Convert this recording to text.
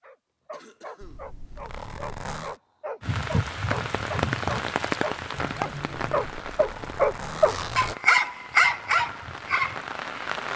(no speech)